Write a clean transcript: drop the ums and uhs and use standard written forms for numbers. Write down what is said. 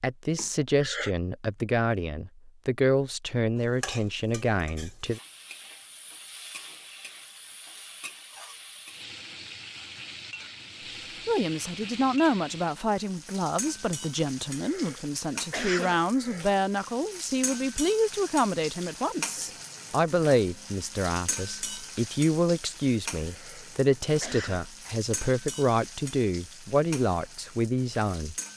At this suggestion of the guardian, the girls turn their attention again to William said he did not know much about fighting with gloves, but if the gentleman would consent to 3 rounds with bare knuckles, he would be pleased to accommodate him at once. I believe, Mr. Arthas, if you will excuse me, that a testator has a perfect right to do what he likes with his own.